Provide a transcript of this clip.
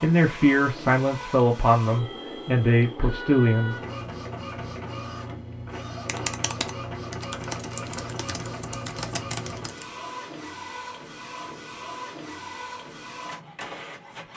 In their fear, silence fell upon them, and a postilion